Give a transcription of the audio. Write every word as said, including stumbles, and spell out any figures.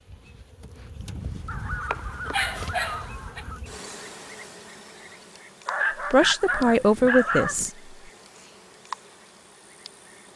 Brush the pie over with this.